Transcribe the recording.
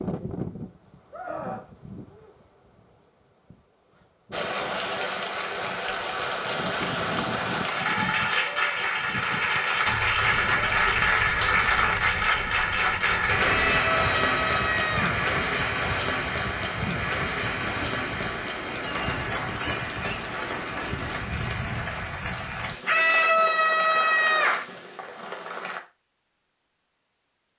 (no speech)